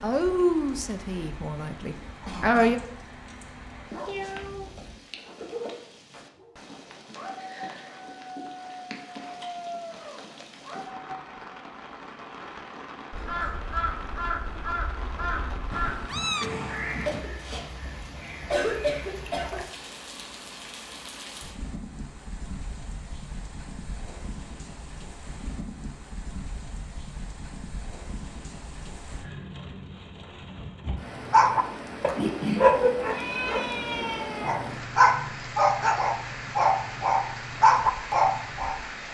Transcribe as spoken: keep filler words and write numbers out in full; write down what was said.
Oh, said he, more likely. How are you?